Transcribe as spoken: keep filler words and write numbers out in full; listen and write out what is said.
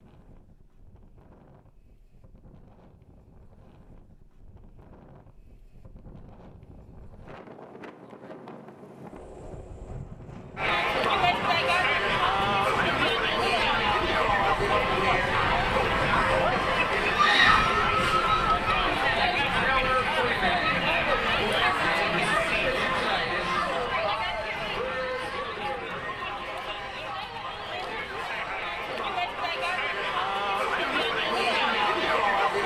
(no speech)